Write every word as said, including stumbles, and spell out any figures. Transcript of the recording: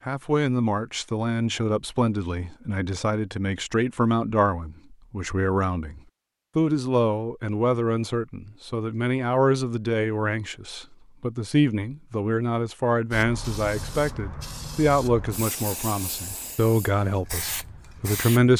Halfway in the march, the land showed up splendidly, and I decided to make straight for Mount Darwin, which we are rounding. Food is low and weather uncertain, so that many hours of the day were anxious. But this evening, though we are not as far advanced as I expected, the outlook is much more promising. So God help us. With a tremendous